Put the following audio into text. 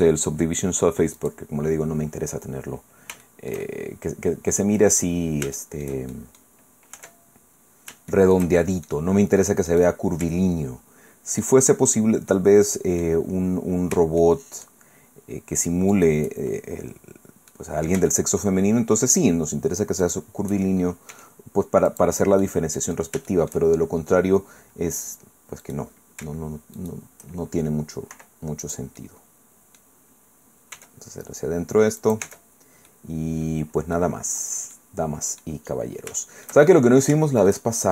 del Subdivision Surface, porque como le digo, no me interesa tenerlo. Que se mire así, redondeadito. No me interesa que se vea curvilíneo. Si fuese posible, tal vez un robot que simule pues a alguien del sexo femenino, entonces sí, nos interesa que sea curvilíneo, pues para hacer la diferenciación respectiva, pero de lo contrario es pues que no tiene mucho sentido. Entonces hacia adentro esto y pues nada más, damas y caballeros. ¿Saben que lo que no hicimos la vez pasada?